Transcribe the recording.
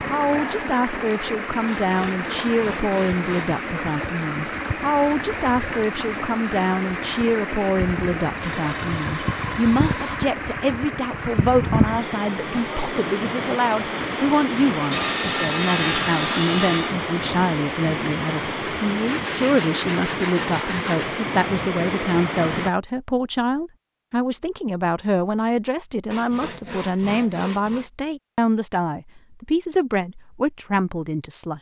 I'll just ask her if she'll come down and cheer a poor invalid up this afternoon. I'll just ask her if she'll come down and cheer a poor invalid up this afternoon. You must object to every doubtful vote on our side that can possibly be disallowed. We want you on, she said, nodding at Alison, and then looking shyly at Leslie, added, Henry, surely she must be looked up and hoped if that was the way the town felt about her, poor child. I was thinking about her when I addressed it, and I must have put her name down by mistake. Down the sty, the pieces of bread were trampled into slush.